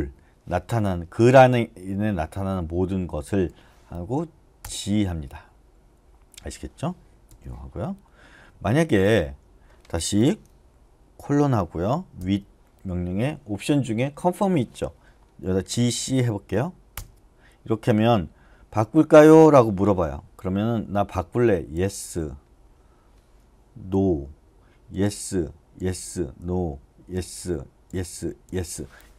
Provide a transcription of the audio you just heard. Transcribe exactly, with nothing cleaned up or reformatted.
나타나는 글 안에 나타나는 모든 것을 하고 지합니다. 아시겠죠? 이거 하고요. 만약에 다시 콜론 하고요. 윗 명령에 옵션 중에 컨펌이 있죠. 여기다 지씨 해볼게요. 이렇게 하면 바꿀까요? 라고 물어봐요. 그러면 나 바꿀래. yes, no, yes, yes, no, yes, yes, yes.